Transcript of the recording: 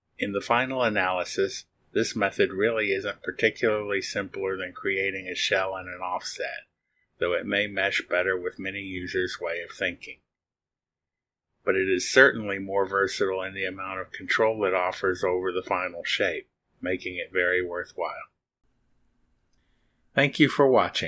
In the final analysis, this method really isn't particularly simpler than creating a shell and an offset, though it may mesh better with many users' way of thinking. But it is certainly more versatile in the amount of control it offers over the final shape, making it very worthwhile. Thank you for watching.